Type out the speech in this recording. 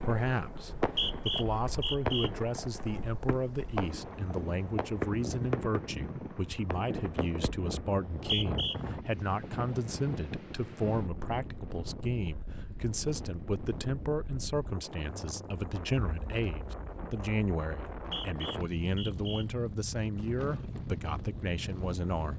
Perhaps the philosopher who addresses the Emperor of the East in the language of reason and virtue, which he might have used to a Spartan king, had not condescended to form a practicable scheme consistent with the temper and circumstances of a degenerate age. The January, and before the end of the winter of the same year, the Gothic nation was in arms.